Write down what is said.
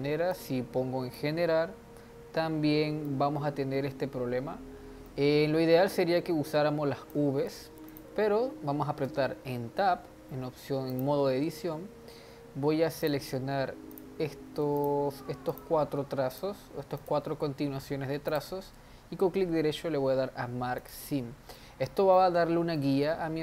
Si pongo en generar, también vamos a tener este problema. Lo ideal sería que usáramos las V's, pero vamos a apretar en Tab, en opción en modo de edición. Voy a seleccionar estos 4 trazos, estas 4 continuaciones de trazos, y con clic derecho le voy a dar a Mark Sim. Esto va a darle una guía a mi